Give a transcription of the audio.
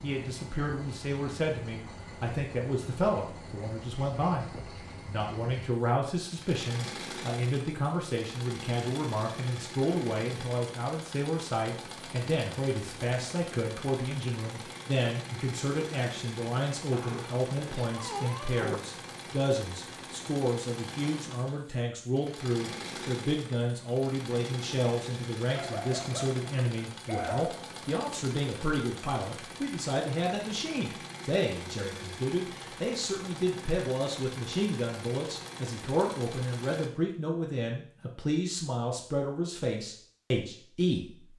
He had disappeared when the sailor said to me, "I think that was the fellow, the one that just went by." Not wanting to arouse his suspicion, I ended the conversation with a casual remark and then strolled away until I was out of the sailor's sight, and then hurried as fast as I could toward the engine room. Then, in concerted action, the lines opened at alternate points in pairs. Dozens, scores of the huge armored tanks rolled through, their big guns already blazing shells into the ranks of the disconcerted enemy. Well, the officer being a pretty good pilot, we decided to have that machine. They, Jerry concluded, they certainly did pebble us with machine gun bullets. As he tore it open and read the brief note within, a pleased smile spread over his face. H.E.